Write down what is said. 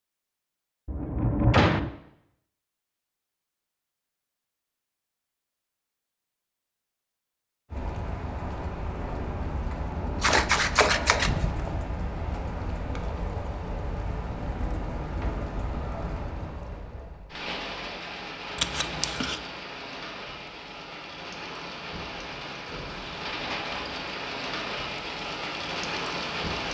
(no speech)